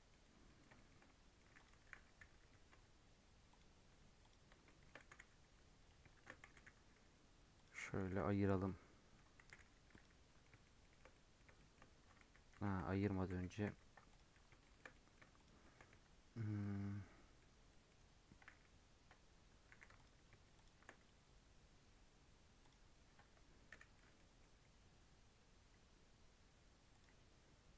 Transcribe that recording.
Şöyle ayıralım. Ayırmadan önce